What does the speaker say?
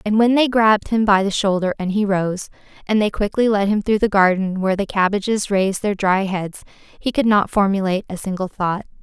And when they grabbed him by the shoulder and he rose, and they quickly led him through the garden where the cabbages raised their dry heads, he could not formulate a single thought.